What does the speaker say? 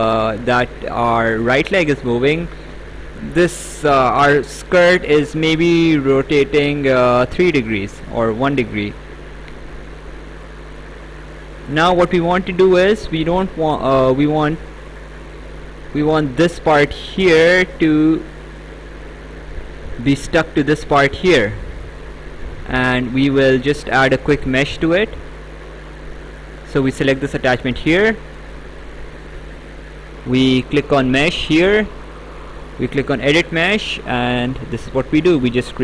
that our right leg is moving. This our skirt is maybe rotating 3 degrees or 1 degree. Now what we want to do is we want this part here to be stuck to this part here, and we will just add a quick mesh to it. So we select this attachment here, we click on mesh here, we click on edit mesh, and this is what we do. We just create